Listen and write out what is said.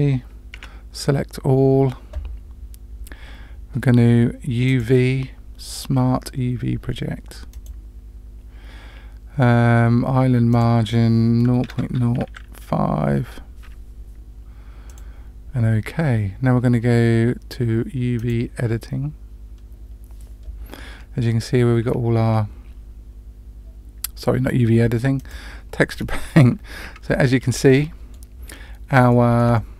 select all. We're going to UV, smart UV project. Island margin 0.05 and OK. Now we're going to go to UV editing. As you can see, where we got all our, sorry, not UV editing, texture paint. So as you can see, our